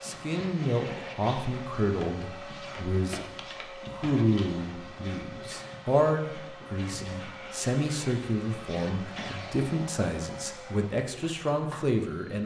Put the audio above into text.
Skim milk often curdled with huru leaves. Hard, greasy, semicircular form of different sizes with extra strong flavor and